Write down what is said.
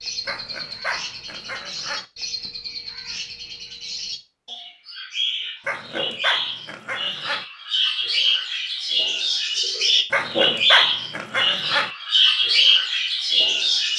(no speech)